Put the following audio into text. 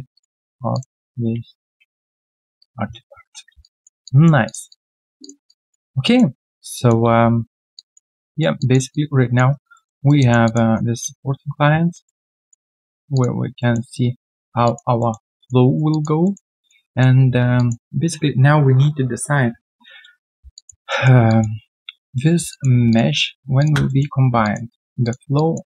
of this artifact. Nice. Okay, so yeah, basically right now we have this supporting client where we can see how our flow will go, and basically now we need to decide this mesh when will be combined, the flow